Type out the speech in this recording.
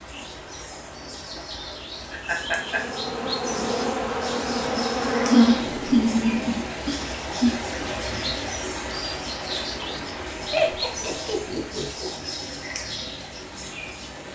(no speech)